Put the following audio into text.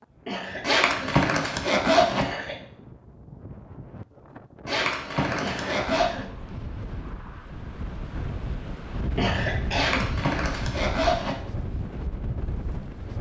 (no speech)